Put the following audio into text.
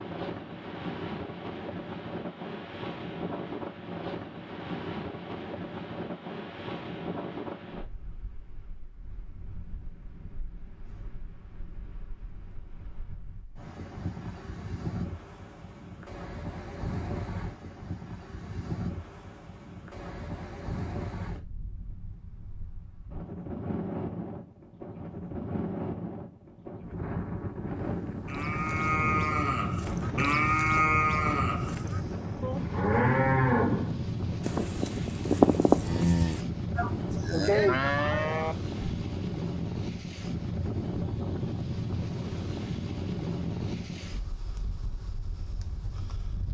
Okay.